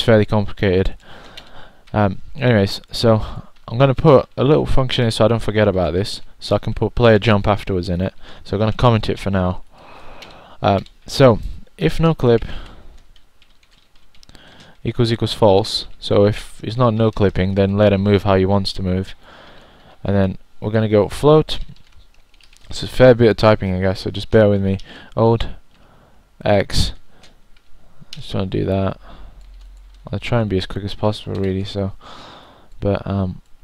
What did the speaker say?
fairly complicated. Anyways, so I'm going to put a little function in so I don't forget about this, so I can put player jump afterwards in it. So I'm going to comment it for now. So if noclip equals false, so if it's not no clipping, then let him move how he wants to move. And then we're going to go float. It's a fair bit of typing, I guess, so just bear with me. Old X, just trying to do that. I'll try and be as quick as possible, really. So, but